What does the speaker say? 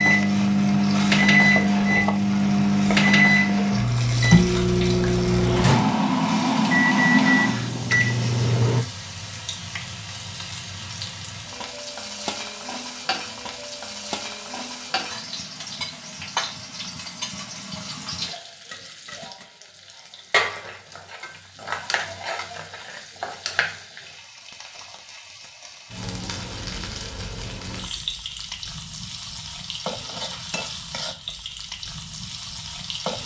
(no speech)